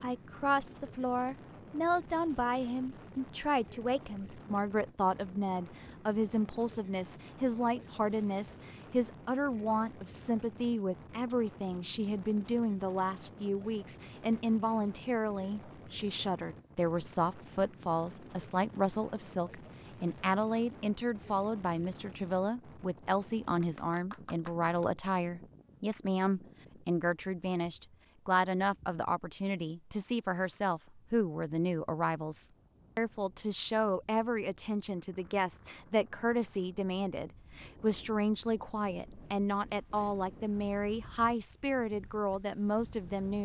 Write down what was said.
I crossed the floor, knelt down by him, and tried to wake him. Margaret thought of Ned, of his impulsiveness, his light-heartedness, his utter want of sympathy with everything she had been doing the last few weeks, and involuntarily she shuddered. There were soft footfalls, a slight rustle of silk, and Adelaide entered, followed by Mr. Travilla, with Elsie on his arm, in bridal attire. "Yes, ma'am," and Gertrude vanished, glad enough of the opportunity to see for herself who were the new arrivals. Careful to show every attention to the guests that courtesy demanded, was strangely quiet, and not at all like the merry, high-spirited girl that most of them knew.